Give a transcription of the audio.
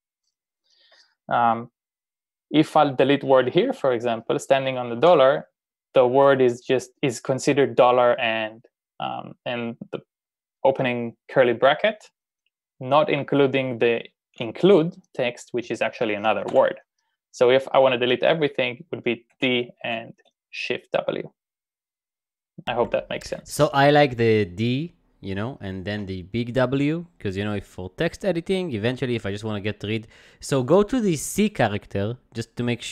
If I'll delete word here, for example, standing on the dollar, the word is considered dollar and the opening curly bracket, not including the include text, which is actually another word. So if I want to delete everything, it would be D and Shift W. I hope that makes sense. So I like the D, you know, and then the big W, because, you know, if for text editing, eventually if I just want to get rid. So go to the C character, just to make